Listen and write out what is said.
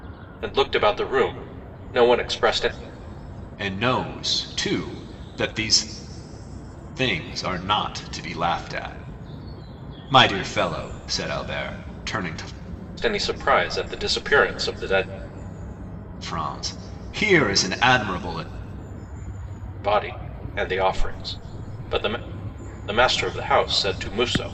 and looked about the room. No one expressed it. And knows, too, that these things are not to be laughed at. My dear fellow, said Albert, turning to any surprise at the disappearance of the dead Franz, here is an admirable body and the offerings. But the master of the house said to Musso,